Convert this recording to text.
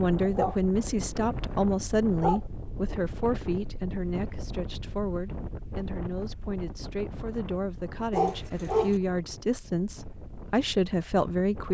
wonder that when Missy stopped almost suddenly, with her forefeet and her neck stretched forward and her nose pointed straight for the door of the cottage at a few yards' distance, I should have felt very queer.